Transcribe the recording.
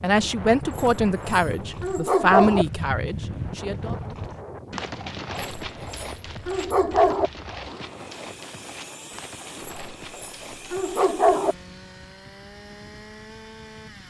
And as she went to court in the carriage, the family carriage, she adopted.